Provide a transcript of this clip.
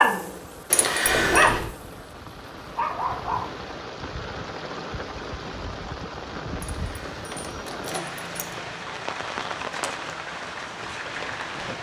(no speech)